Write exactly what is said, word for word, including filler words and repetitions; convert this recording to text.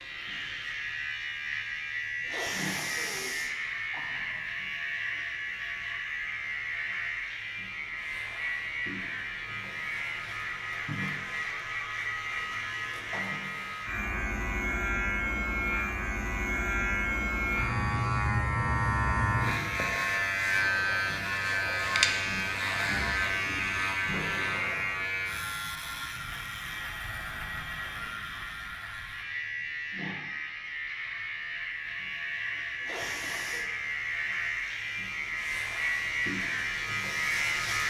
(no speech)